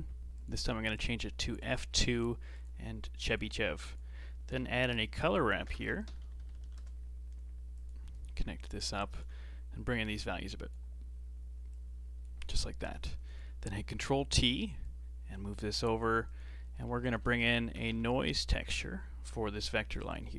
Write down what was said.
This time I'm going to change it to F2 and Chebyshev. Then add in a color ramp here. Connect this up and bring in these values a bit. Just like that. Then hit Control T and move this over, and we're going to bring in a noise texture for this vector line here.